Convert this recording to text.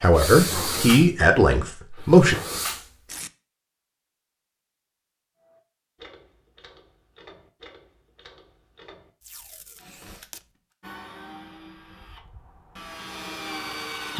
However, he at length motioned.